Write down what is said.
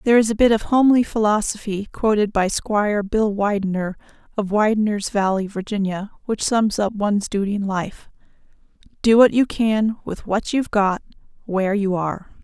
There is a bit of homely philosophy quoted by Squire Bill Widener of Widener's Valley, Virginia, which sums up one's duty in life. Do what you can with what you've got, where you are.